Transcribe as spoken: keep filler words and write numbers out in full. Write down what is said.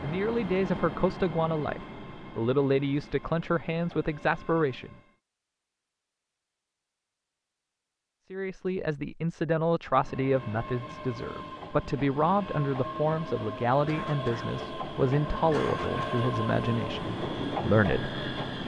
In the early days of her Costaguana life, the little lady used to clench her hands with exasperation. Seriously as the incidental atrocity of methods deserved, but to be robbed under the forms of legality and business was intolerable to his imagination. Learned.